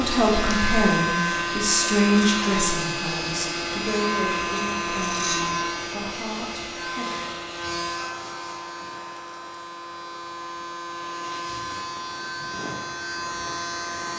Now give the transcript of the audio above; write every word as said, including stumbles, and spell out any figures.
Help comparing the strange dressing colours to go with the background of the heart head.